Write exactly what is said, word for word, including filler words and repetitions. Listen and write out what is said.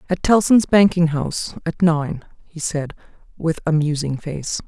"At Tellson's banking house, at nine," he said, with a musing face.